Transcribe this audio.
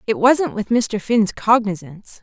It wasn't with Mr. Finn's cognizance.